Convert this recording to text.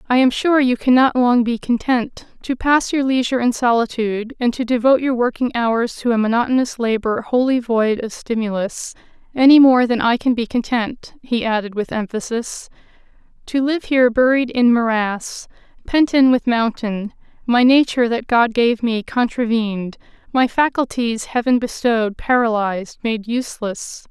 I am sure you cannot long be content to pass your leisure in solitude and to devote your working hours to a monotonous labor wholly void of stimulus, any more than I can be content, he added with emphasis, to live here buried in morass, pent in with mountain, my nature that God gave me contravened, my faculties heaven bestowed paralyzed, made useless.